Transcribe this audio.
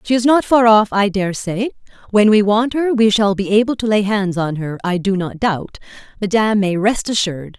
She is not far off, I dare say. When we want her, we shall be able to lay hands on her, I do not doubt. Madame may rest assured.